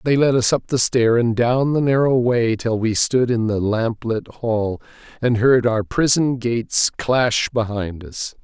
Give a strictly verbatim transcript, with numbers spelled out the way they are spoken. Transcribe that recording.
They led us up the stair and down the narrow way till we stood in the lamplit hall and heard our prison gates clash behind us.